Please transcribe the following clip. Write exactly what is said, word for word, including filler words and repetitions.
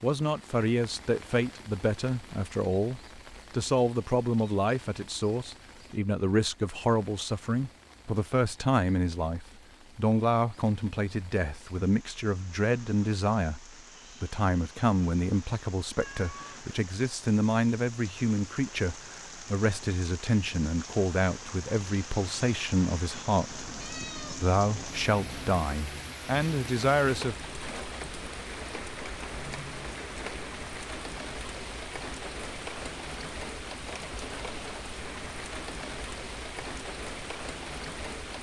Was not Faria's fate the better, after all, to solve the problem of life at its source, even at the risk of horrible suffering? For the first time in his life, Danglars contemplated death with a mixture of dread and desire. The time had come when the implacable spectre which exists in the mind of every human creature arrested his attention and called out with every pulsation of his heart, "Thou shalt die." And desirous of